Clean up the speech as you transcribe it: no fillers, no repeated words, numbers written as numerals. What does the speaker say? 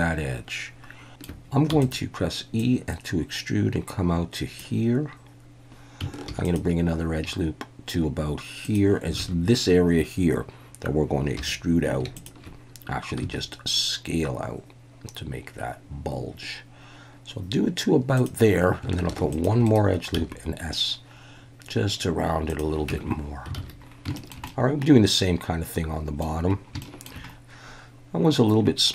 that edge. I'm going to press E and to extrude and come out to here. I'm going to bring another edge loop to about here as this area here that we're going to extrude out, actually just scale out to make that bulge. So I'll do it to about there, and then I'll put one more edge loop in S just to round it a little bit more. All right, I'm doing the same kind of thing on the bottom. That one's a little bit